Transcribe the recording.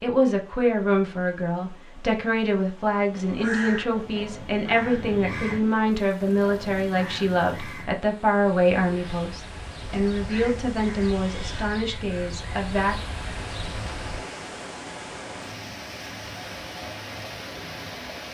It was a queer room for a girl, decorated with flags and Indian trophies and everything that could remind her of the military life she loved at the faraway army post, and revealed to Ventamour's astonished gaze a vast